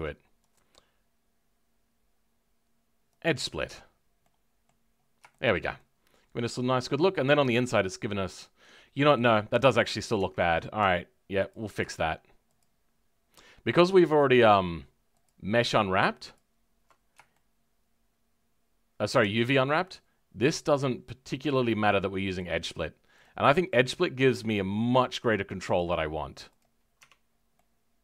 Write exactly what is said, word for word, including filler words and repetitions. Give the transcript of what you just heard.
it. Edge split. There we go. Giving us a nice good look. And then on the inside, it's given us... You know what? No, that does actually still look bad. All right. Yeah, we'll fix that. Because we've already um, mesh unwrapped... Uh, sorry, U V unwrapped. This doesn't particularly matter that we're using edge split. And I think edge split gives me a much greater control that I want.